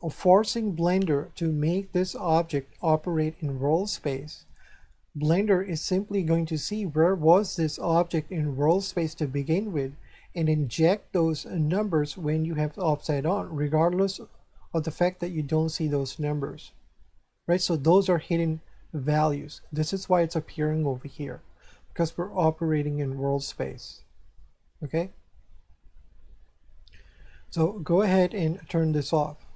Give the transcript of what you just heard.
forcing Blender to make this object operate in world space, Blender is simply going to see where was this object in world space to begin with and inject those numbers when you have upside on, regardless of the fact that you don't see those numbers, right? So those are hidden values. This is why it's appearing over here, because we're operating in world space. Okay, so go ahead and turn this off.